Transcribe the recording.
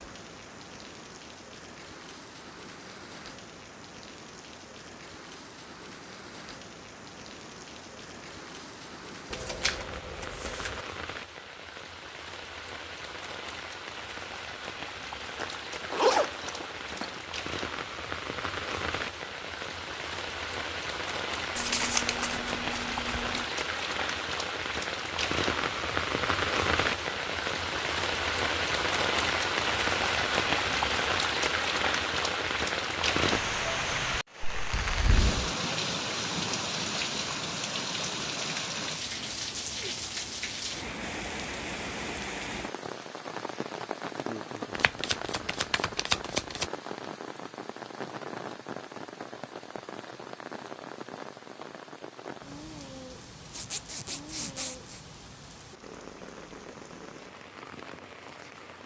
(no speech)